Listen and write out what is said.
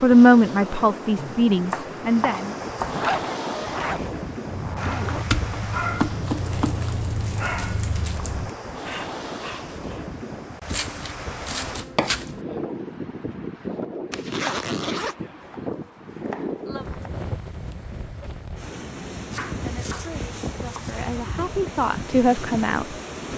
For the moment my pulse ceased beating, and then... And at first it was but as a happy thought to have come out.